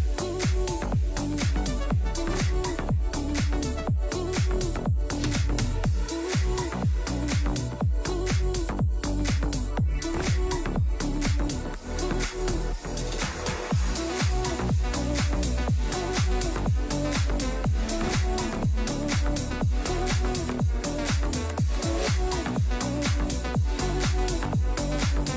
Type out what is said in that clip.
(no speech)